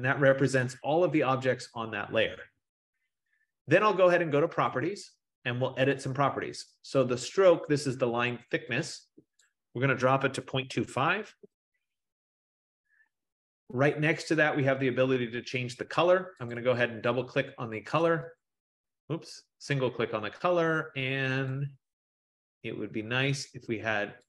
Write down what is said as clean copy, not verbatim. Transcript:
And that represents all of the objects on that layer. Then I'll go ahead and go to properties and we'll edit some properties. So the stroke, this is the line thickness. We're going to drop it to 0.25. Right next to that, we have the ability to change the color. I'm going to go ahead and double click on the color. Oops, single click on the color. And it would be nice if we had